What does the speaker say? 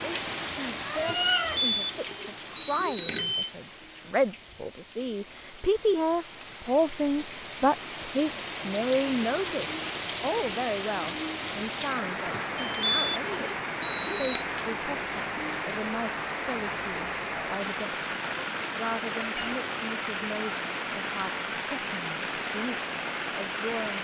Crying because dreadful to see. Pity her, poor thing, but take no notice. All very well, and sounds like speaking out anyway. Faced the prospect of a night solitude by the deck, rather than permit Mrs. Moses to have second opportunity of drawing